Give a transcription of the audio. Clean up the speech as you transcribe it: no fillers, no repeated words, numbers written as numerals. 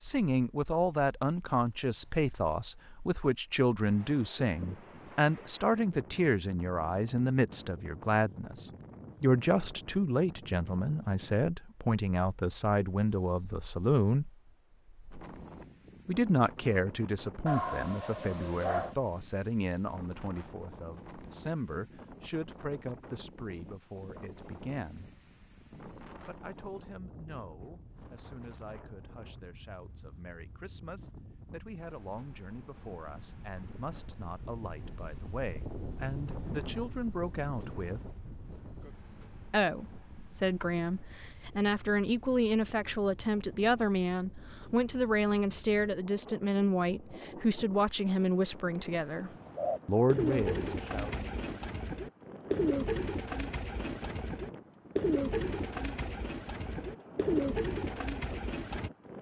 singing with all that unconscious pathos with which children do sing, and starting the tears in your eyes in the midst of your gladness. "You're just too late, gentlemen," I said, pointing out the side window of the saloon. We did not care to disappoint them if a February thaw setting in on the 24th of December should break up the spree before it began. But I told him no, as soon as I could hush their shouts of Merry Christmas, that we had a long journey before us, and must not alight by the way. And the children broke out with, "Oh," said Graham, and after an equally ineffectual attempt at the other man, went to the railing and stared at the distant men in white, who stood watching him and whispering together. "Lord Reyes," shouted.